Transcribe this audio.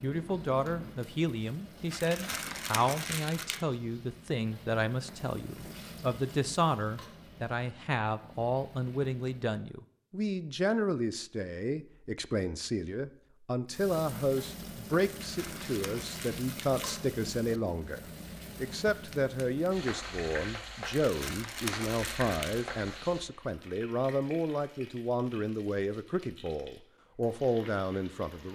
"Beautiful daughter of Helium," he said, "how may I tell you the thing that I must tell you, of the dishonor that I have all unwittingly done you?" "We generally stay," explained Celia, "until our host breaks it to us that he can't stick us any longer. Except that her youngest born, Joan, is now 5, and consequently rather more likely to wander in the way of a cricket ball, or fall down in front of the